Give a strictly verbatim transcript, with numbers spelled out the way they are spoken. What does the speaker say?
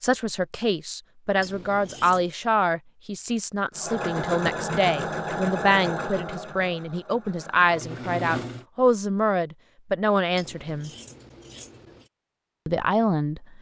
Such was her case, but as regards Ali Shar, he ceased not sleeping till next day, when the bang quitted his brain, and he opened his eyes and cried out, "O Zumurrud!" but no one answered him. The island